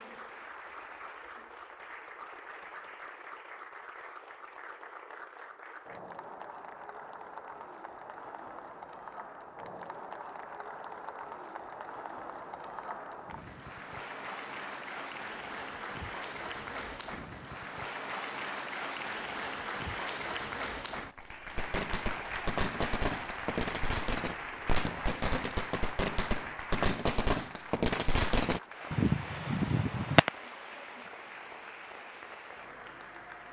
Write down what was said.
(no speech)